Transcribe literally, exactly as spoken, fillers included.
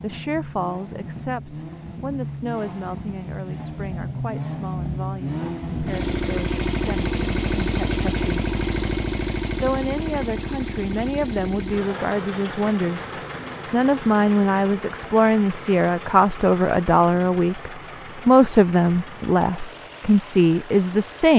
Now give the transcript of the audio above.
The sheer falls, except when the snow is melting in early spring, are quite small in volume compared to those extended in Ketchuppi. Though in any other country, many of them would be regarded as wonders. None of mine, when I was exploring the Sierra, cost over a dollar a week. Most of them, less, can see, is the same.